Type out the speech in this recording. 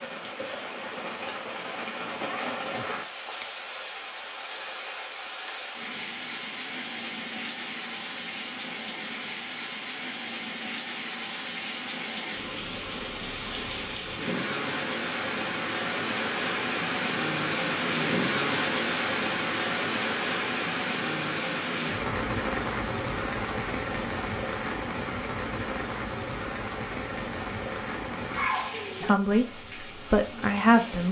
Humbly, but I have them.